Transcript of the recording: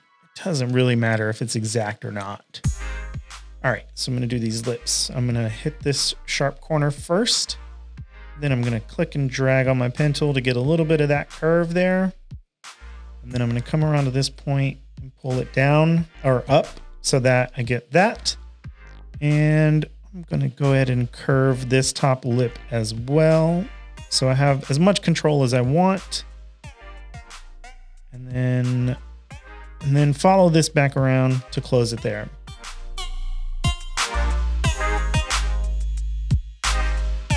it doesn't really matter if it's exact or not. All right, so I'm gonna do these lips. I'm gonna hit this sharp corner first. Then I'm gonna click and drag on my pen tool to get a little bit of that curve there. And then I'm gonna come around to this point and pull it down or up so that I get that. And I'm gonna go ahead and curve this top lip as well. So I have as much control as I want. And then follow this back around to close it there.